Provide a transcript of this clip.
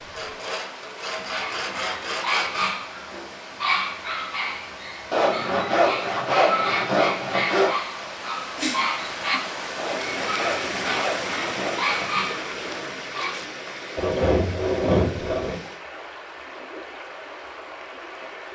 (no speech)